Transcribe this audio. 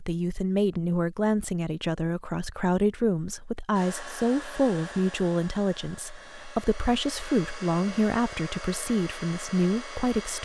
the youth and maiden who are glancing at each other across crowded rooms with eyes so full of mutual intelligence, of the precious fruit long hereafter to proceed from this new, quite external